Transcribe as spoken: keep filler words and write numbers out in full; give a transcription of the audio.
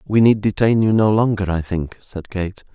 "We need detain you no longer, I think," said Kate.